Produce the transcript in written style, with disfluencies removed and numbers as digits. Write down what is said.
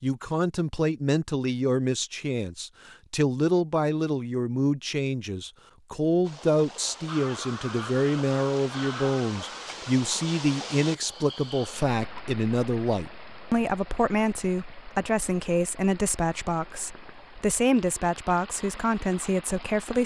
You contemplate mentally your mischance, till little by little your mood changes. Cold doubt steals into the very marrow of your bones. You see the inexplicable fact in another light. Of a portmanteau, a dressing case, and a dispatch box. The same dispatch box whose contents he had so carefully